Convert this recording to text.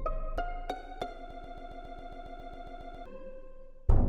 (no speech)